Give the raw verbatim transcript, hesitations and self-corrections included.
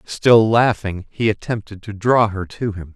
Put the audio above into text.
Still laughing, he attempted to draw her to him.